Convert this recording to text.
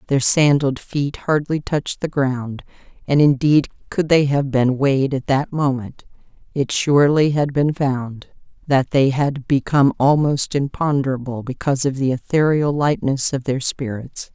Their sandaled feet hardly touched the ground, and indeed could they have been weighed at that moment, it surely had been found that they had become almost imponderable because of the ethereal lightness of their spirits.